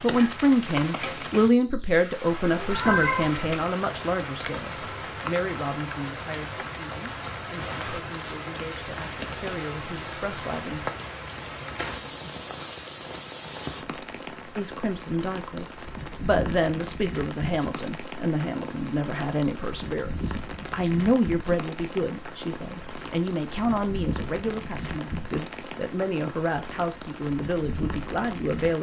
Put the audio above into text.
But when spring came, Lillian prepared to open up her summer campaign on a much larger scale. Mary Robinson retired for the season, and Jack Perkins was engaged to act as carrier with his express wagon. It was Crimson Darkly. But then the speaker was a Hamilton, and the Hamiltons never had any perseverance. "I know your bread will be good," she said, "and you may count on me as a regular customer." That many a harassed housekeeper in the village would be glad to avail